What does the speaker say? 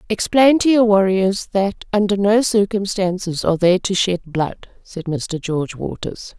"Explain to your warriors that under no circumstances are they to shed blood," said Mr. George Waters.